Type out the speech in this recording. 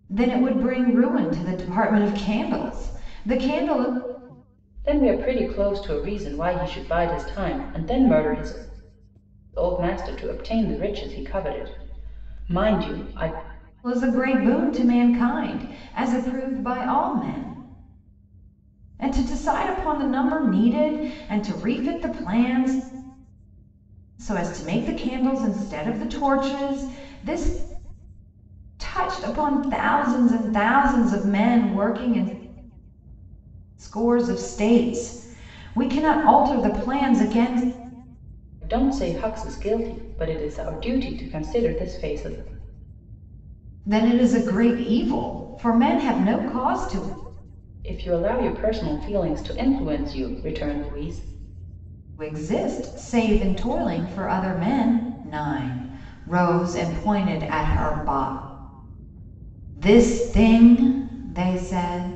Then it would bring ruin to the Department of Candles. Then we're pretty close to a reason why he should bide his time and then murder his old master to obtain the riches he coveted. Mind you, was a great boon to mankind, as approved by all men. And to decide upon the number needed, and to refit the plans, so as to make the candles instead of the torches, this touched upon thousands and thousands of men working in scores of states. We cannot alter the plans against... Don't say Hux is guilty, but it is our duty to consider this phase of it. Then it is a great evil, for men have no cause to it. If you allow your personal feelings to influence you, returned Louise. To exist, save in toiling for other men. 9. Rose and pointed at her box. This thing, they said.